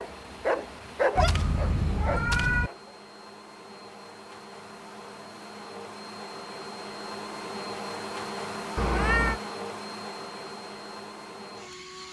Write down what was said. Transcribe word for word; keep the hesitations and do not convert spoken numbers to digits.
(no speech)